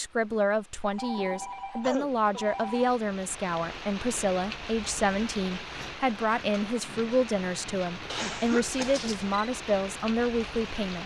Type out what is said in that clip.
Scribbler of 20 years, had been the lodger of the elder Miss Gower, and Priscilla, aged 17, had brought in his frugal dinners to him, and receipted his modest bills on their weekly payment.